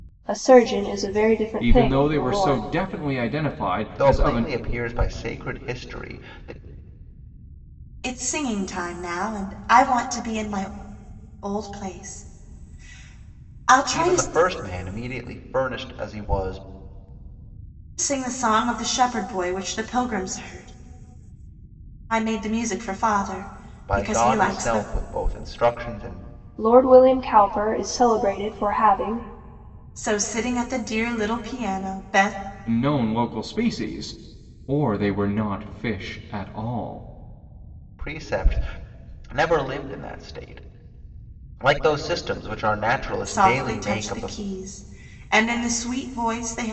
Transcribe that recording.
A surgeon is a very different thing. Even though they were so definitely identified as of an... appears by sacred history. It's singing time now, and I want to be in my old place. I'll try to... the first man, immediately furnished as he was, sing the song of the shepherd boy which the pilgrims heard. I made the music for Father, because he likes himself with both instructions and... Lord William Cowper is celebrated for having... So sitting at the dear little piano, Beth... known local species, or they were not fish at all. Precepts never lived in that state. Like those systems which our naturalists daily make of the keys, and in the sweet voice they